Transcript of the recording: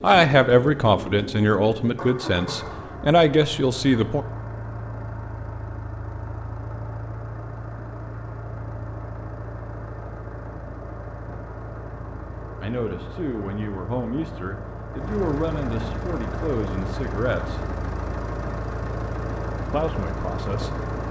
I have every confidence in your ultimate good sense, and I guess you'll see the point. I noticed, too, when you were home Easter, that you were running to sporty clothes and cigarettes. Plasmoid process.